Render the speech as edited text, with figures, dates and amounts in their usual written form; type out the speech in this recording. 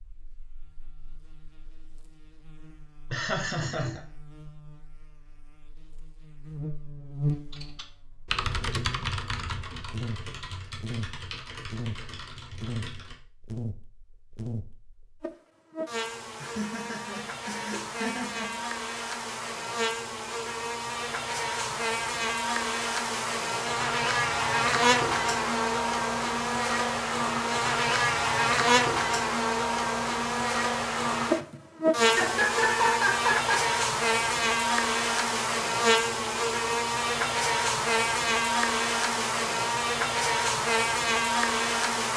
(no speech)